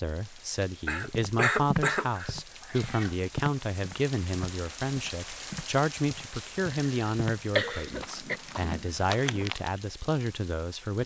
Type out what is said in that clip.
"Sir," said he, "is my father's house, who, from the account I have given him of your friendship, charged me to procure him the honor of your acquaintance; and I desire you to add this pleasure to those for which